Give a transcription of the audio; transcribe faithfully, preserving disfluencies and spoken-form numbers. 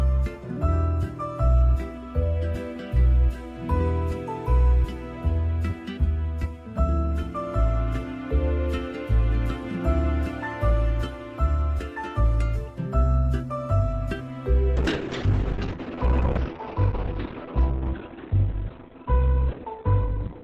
(no speech)